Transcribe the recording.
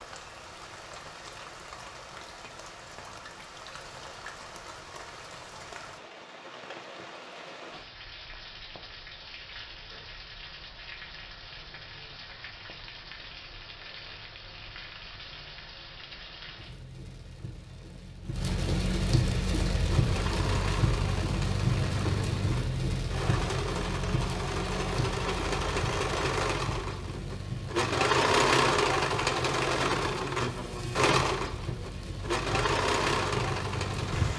(no speech)